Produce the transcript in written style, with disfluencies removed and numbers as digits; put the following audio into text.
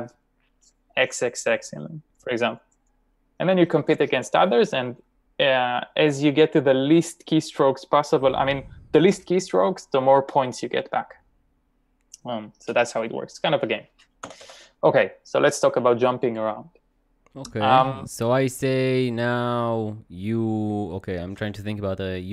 XXX in them, for example. And then you compete against others, and as you get to the least keystrokes possible, I mean, the least keystrokes, the more points you get back. So that's how it works. It's kind of a game. Okay, so let's talk about jumping around. Okay, so I say now you... Okay, I'm trying to think about